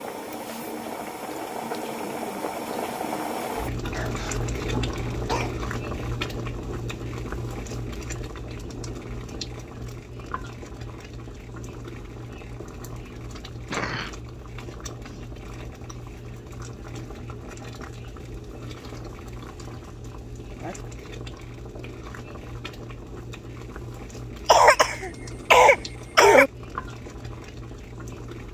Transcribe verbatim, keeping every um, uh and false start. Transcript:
(no speech)